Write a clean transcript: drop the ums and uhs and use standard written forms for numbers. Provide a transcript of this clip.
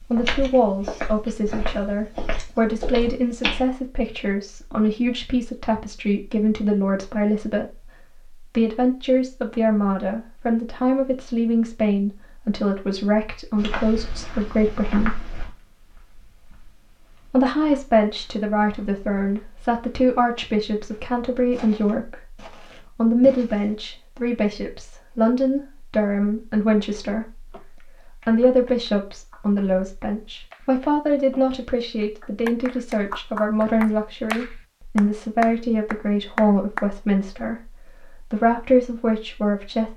On the two walls opposite each other were displayed in successive pictures on a huge piece of tapestry given to the lords by Elizabeth, the adventures of the Armada from the time of its leaving Spain until it was wrecked on the coasts of Great Britain. On the highest bench to the right of the throne sat the two Archbishops of Canterbury and York. On the middle bench 3 bishops, London, Durham, and Winchester, and the other bishops on the lowest bench. My father did not appreciate the dainty research of our modern luxury in the severity of the great hall of Westminster, the rafters of which were of chestnut